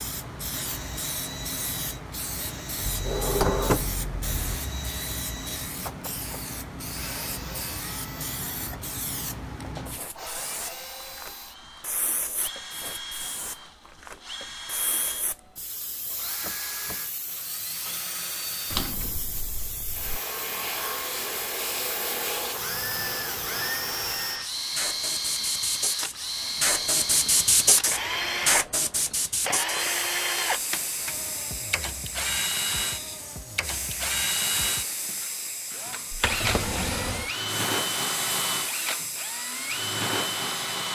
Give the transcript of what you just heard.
(no speech)